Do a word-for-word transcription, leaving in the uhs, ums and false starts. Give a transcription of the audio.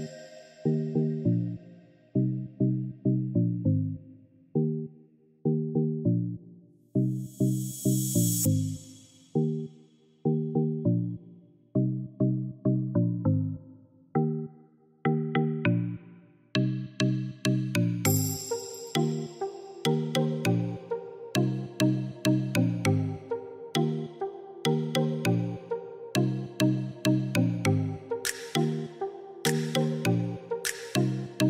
(no speech)